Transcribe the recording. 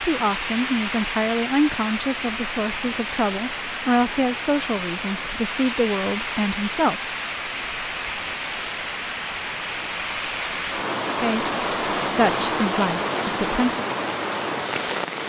Too often he is entirely unconscious of the sources of trouble, or else he has social reasons to deceive the world and himself. Case, such is life, is the principle.